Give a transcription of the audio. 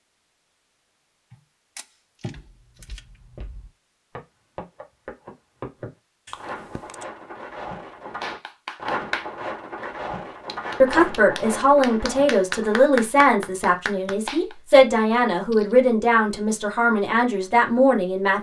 Cuthbert is hauling potatoes to the Lily Sands this afternoon, is he? Said Diana, who had ridden down to Mr. Harmon Andrews that morning in